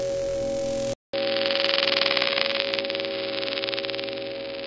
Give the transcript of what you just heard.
(no speech)